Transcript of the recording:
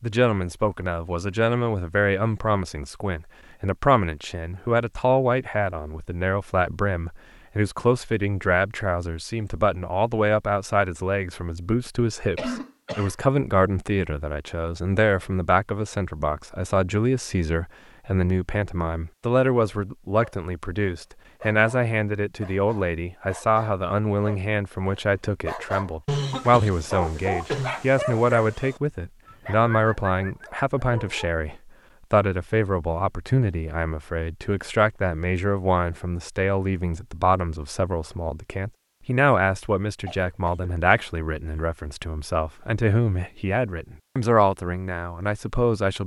The gentleman spoken of was a gentleman with a very unpromising squint and a prominent chin, who had a tall white hat on with a narrow flat brim, and whose close-fitting drab trousers seemed to button all the way up outside his legs from his boots to his hips. It was Covent Garden Theatre that I chose, and there, from the back of a center box, I saw Julius Caesar and the new pantomime. The letter was reluctantly produced, and as I handed it to the old lady, I saw how the unwilling hand from which I took it trembled. While he was so engaged, he asked me what I would take with it, and on my replying, "Half a pint of sherry," thought it a favorable opportunity, I am afraid, to extract that measure of wine from the stale leavings at the bottoms of several small decants. He now asked what Mr. Jack Maldon had actually written in reference to himself, and to whom he had written. Times are altering now, and I suppose I shall